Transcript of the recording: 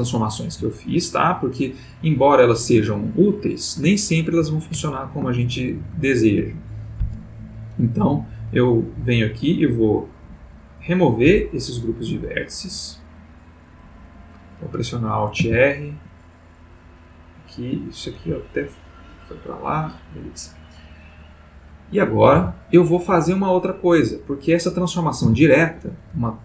transformações que eu fiz, tá? Porque, embora elas sejam úteis, nem sempre elas vão funcionar como a gente deseja. Então, eu venho aqui e vou remover esses grupos de vértices. Vou pressionar Alt R. Aqui, isso aqui até foi para lá. Beleza. E agora eu vou fazer uma outra coisa, porque essa transformação direta, uma